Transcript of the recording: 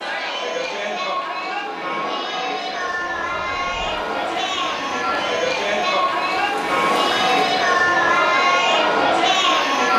(no speech)